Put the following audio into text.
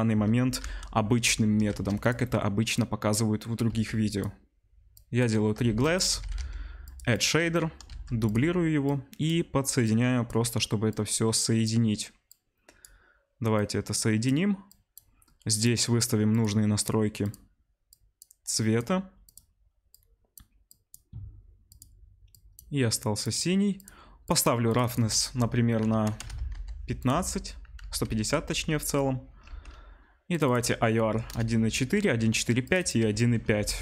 данный момент обычным методом, как это обычно показывают в других видео. Я делаю 3 glass, add shader, дублирую его и подсоединяю просто, чтобы это все соединить. Давайте это соединим. Здесь выставим нужные настройки цвета. И остался синий. Поставлю roughness, например, на 15, 150 точнее в целом. И давайте IR 1.4, 1.4.5 и 1.5.